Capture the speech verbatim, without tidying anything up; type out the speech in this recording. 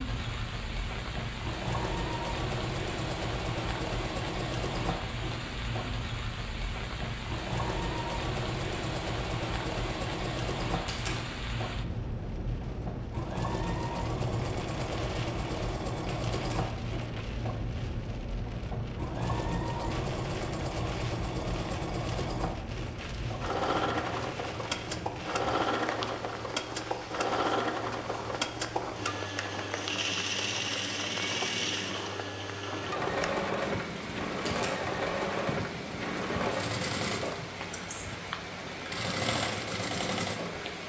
(no speech)